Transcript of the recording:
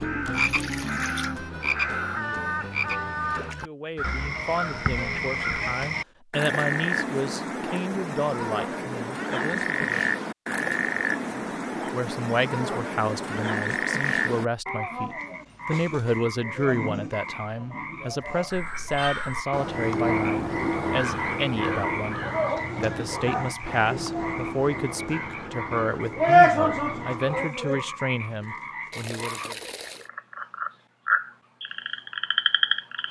A way of being fond of him in course of time, and that my niece was kinder daughter-like to me. Where some wagons were housed for the night seemed to arrest my feet. The neighborhood was a dreary one at that time, as oppressive, sad, and solitary by night as any about London. That the state must pass before he could speak to her with any heart, I ventured to restrain him when he would have